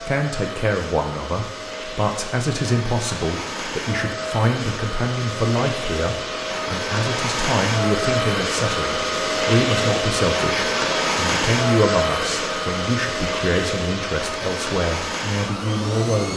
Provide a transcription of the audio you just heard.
can take care of one another, but as it is impossible that you should find a companion for life here, and as it is time we are thinking of settling, we must not be selfish, and retain you among us when you should be creating an interest elsewhere, neither you nor those